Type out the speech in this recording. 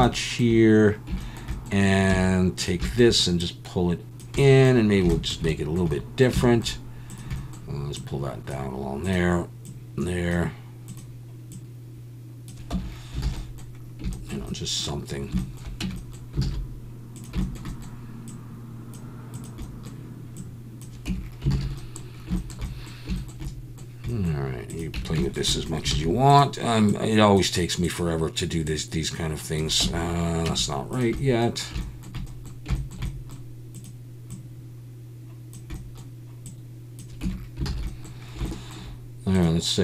here and take this and just pull it in, and maybe we'll just make it a little bit different. Let's pull that down along there, there, you know, just something. All right, you play with this as much as you want. It always takes me forever to do these kind of things. That's not right yet. All right, let's say